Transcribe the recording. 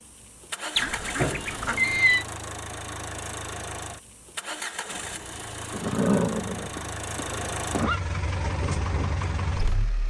(no speech)